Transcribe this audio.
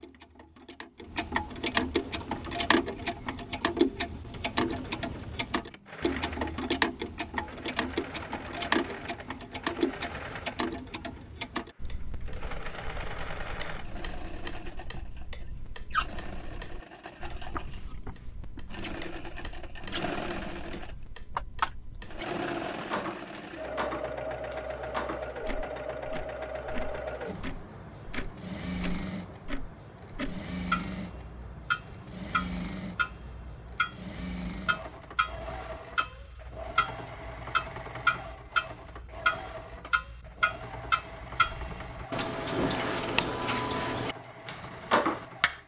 (no speech)